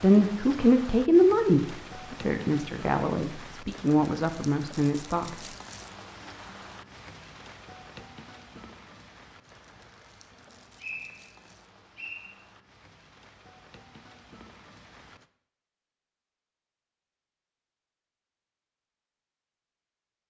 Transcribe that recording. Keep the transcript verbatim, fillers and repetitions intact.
Then who can have taken the money? Muttered Mister Galloway, speaking what was uppermost in his thoughts.